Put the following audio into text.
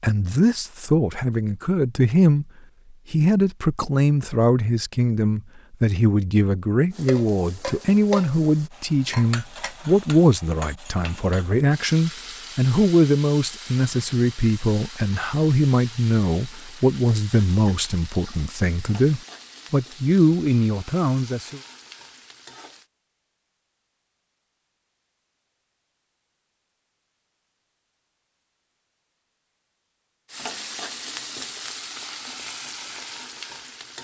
And this thought having occurred to him, he had it proclaimed throughout his kingdom that he would give a great reward to anyone who would teach him what was the right time for every action, and who were the most necessary people, and how he might know what was the most important thing to do. But you in your towns